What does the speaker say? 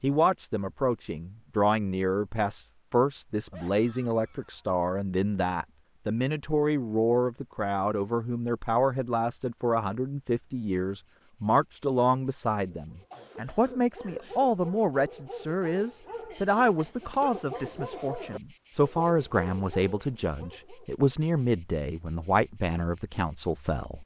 He watched them approaching, drawing nearer, past first this blazing electric star and then that, the minatory roar of the crowd, over whom their power had lasted for 150 years, marched along beside them. "And what makes me all the more wretched, sir, is, that I was the cause of this misfortune." So far as Graham was able to judge, it was near midday when the white banner of the council fell.